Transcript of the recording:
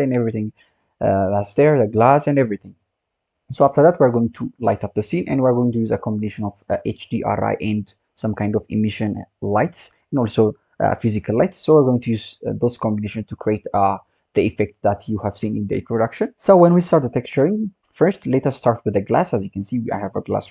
and everything, the stair, the glass, and everything. So after that, we're going to light up the scene, and we're going to use a combination of HDRI and some kind of emission lights, and also physical lights. So we're going to use those combinations to create the effect that you have seen in the introduction. So when we start the texturing, first let us start with the glass. As you can see, I have a glass